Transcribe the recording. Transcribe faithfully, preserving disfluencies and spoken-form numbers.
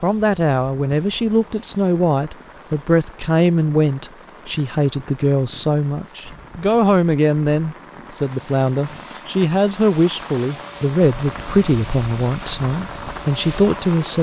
From that hour, whenever she looked at Snow White, her breath came and went, she hated the girl so much. "Go home again, then," said the Flounder. "She has her wish fully." The red looked pretty upon the white snow, and she thought to herself,